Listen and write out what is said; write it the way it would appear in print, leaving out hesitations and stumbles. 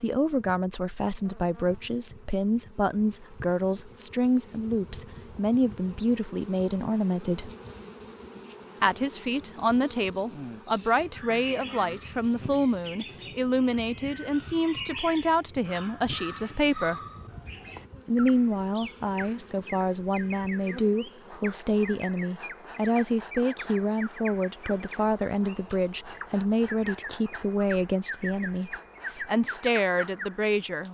The overgarments were fastened by brooches, pins, buttons, girdles, strings, and loops, many of them beautifully made and ornamented. At his feet, on the table, a bright ray of light from the full moon illuminated and seemed to point out to him a sheet of paper. In the meanwhile, I, so far as one man may do, will stay the enemy. And as he spake he ran forward toward the farther end of the bridge, and made ready to keep the way against the enemy, and stared at the brazier